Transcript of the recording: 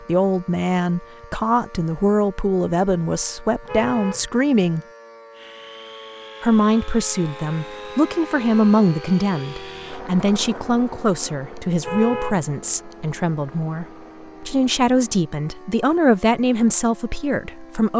The old man, caught in the whirlpool of Eben, was swept down, screaming. Her mind pursued them, looking for him among the condemned, and then she clung closer to his real presence and trembled more. Afternoon shadows deepened. The owner of that name himself appeared from